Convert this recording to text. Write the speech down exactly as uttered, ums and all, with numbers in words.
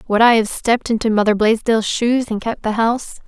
Would I have stepped into Mother Blaisdell's shoes and kept the house?